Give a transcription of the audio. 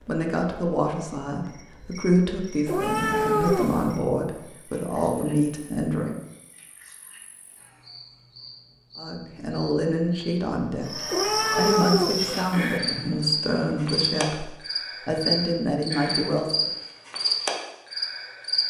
When they got to the waterside, the crew took these things and put them on board with all the meat and drink. And a linen sheet on deck, and once it sounded in the stern of the ship, as then did that he might do well.